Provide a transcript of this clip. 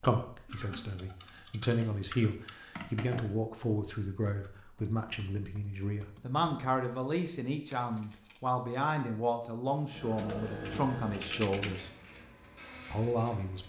"Come," he said sternly, and turning on his heel, he began to walk forward through the grove, with Matcham limping in his rear. The man carried a valise in each hand, while behind him walked a longshoreman with a trunk on his shoulders. The whole army was